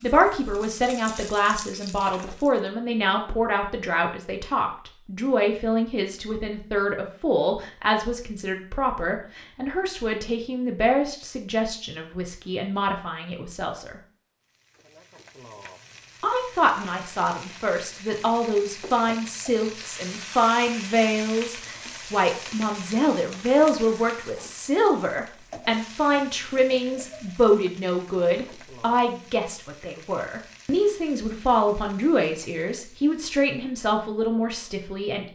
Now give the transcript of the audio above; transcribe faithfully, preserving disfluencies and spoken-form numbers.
The barkeeper was setting out the glasses and bottle before them, and they now poured out the draught as they talked, Joy filling his to within a third of full, as was considered proper, and Hurstwood taking the barest suggestion of whisky and modifying it with seltzer. "I thought when I saw them first that all those fine silks and fine veils—why, ma'amselle, their veils were worked with silver—and fine trimmings, boded no good. I guessed what they were." When these things would fall upon Drouet's ears, he would straighten himself a little more stiffly, and